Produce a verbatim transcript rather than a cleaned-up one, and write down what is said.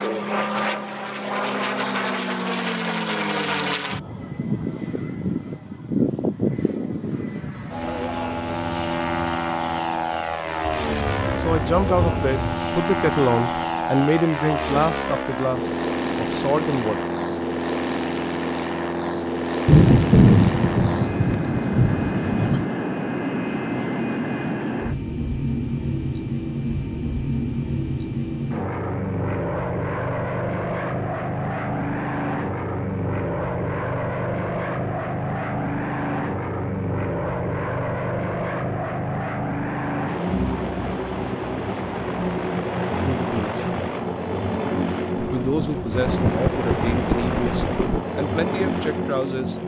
So I jumped out of bed, put the kettle on, and made him drink glass after glass of salt and water. To the police, to those who possessed a mop or a paint beneath their suit, and plenty of check trousers